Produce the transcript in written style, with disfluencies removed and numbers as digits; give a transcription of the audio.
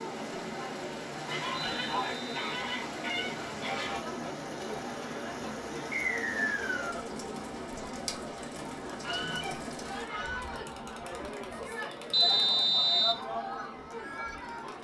(no speech)